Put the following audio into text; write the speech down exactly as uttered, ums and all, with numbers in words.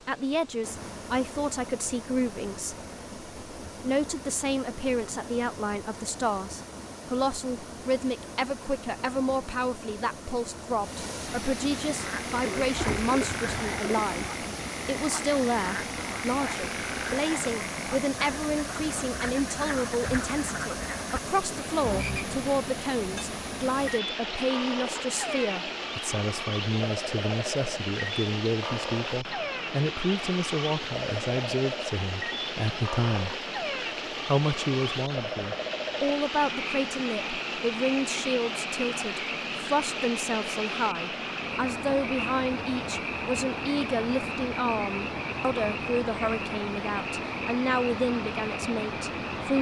At the edges, I thought I could see groovings. Noted the same appearance at the outline of the stars. Colossal, rhythmic, ever quicker, ever more powerfully that pulse throbbed, a prodigious vibration monstrously alive. It was still there, larger, blazing with an ever-increasing and intolerable intensity. Across the floor, toward the cones, glided a palely lustrous sphere. It satisfied me as to the necessity of getting rid of these people, and it proved to Mister Walcott, as I observed to him at the time, how much he was wanted here. All about the crater lip, the ringed shields tilted, thrust themselves on high, as though behind each was an eager lifting arm. Louder grew the hurricane without, and now within began its mate.